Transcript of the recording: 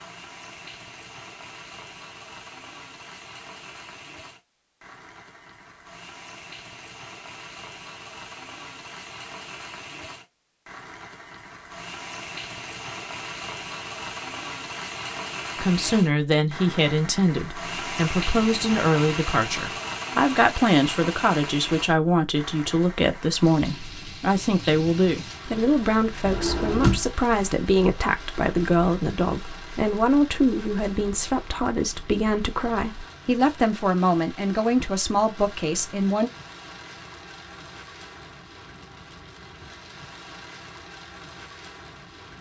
Come sooner than he had intended, and proposed an early departure. I've got plans for the cottages which I wanted you to look at this morning. I think they will do. The little brown folks were much surprised at being attacked by the girl and the dog, and one or two who had been slapped hardest began to cry. He left them for a moment, and going to a small bookcase in one